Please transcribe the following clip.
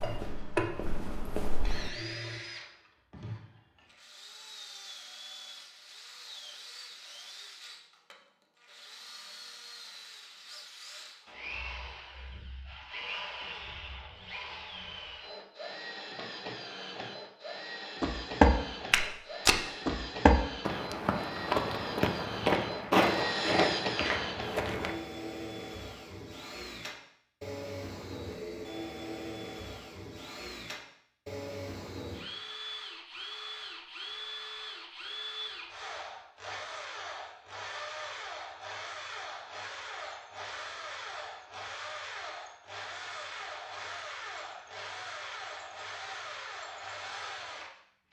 (no speech)